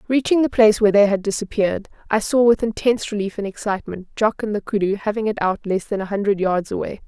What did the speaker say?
Reaching the place where they had disappeared, I saw with intense relief and excitement Jock and the kudu having it out less than 100 yards away.